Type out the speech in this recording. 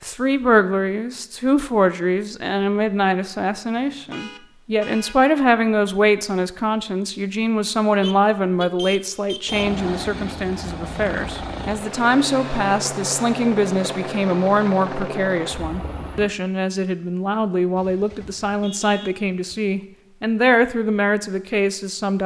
3 burglaries, 2 forgeries, and a midnight assassination. Yet, in spite of having those weights on his conscience, Eugene was somewhat enlivened by the late slight change in the circumstances of affairs. As the time so passed, this slinking business became a more and more precarious one. As it had been loudly while they looked at the silent sight they came to see, and there, through the merits of the case, is summed